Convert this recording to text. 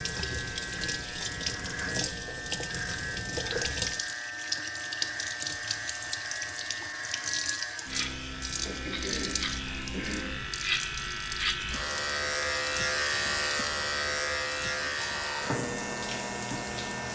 (no speech)